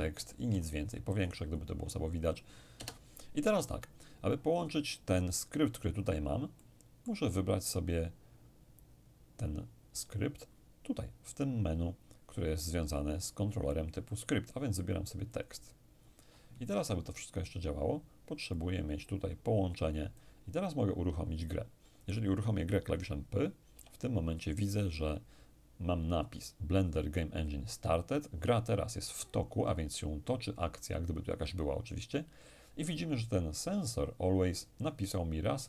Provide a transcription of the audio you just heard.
tekst i nic więcej. Powiększę, gdyby to było słabo widać. I teraz tak, aby połączyć ten skrypt, który tutaj mam, muszę wybrać sobie ten skrypt tutaj, w tym menu, które jest związane z kontrolerem typu skrypt, a więc wybieram sobie tekst. I teraz, aby to wszystko jeszcze działało, potrzebuję mieć tutaj połączenie i teraz mogę uruchomić grę. Jeżeli uruchomię grę klawiszem P, w tym momencie widzę, że mam napis Blender Game Engine Started. Gra teraz jest w toku, a więc się toczy akcja, gdyby tu jakaś była oczywiście. I widzimy, że ten sensor Always napisał mi raz